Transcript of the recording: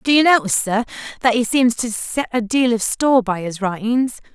Do you notice, sir, that he seems to set a deal of store by his writings?